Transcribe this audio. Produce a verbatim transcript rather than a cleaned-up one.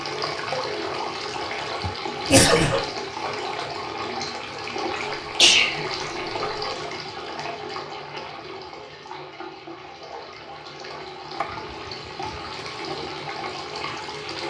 (no speech)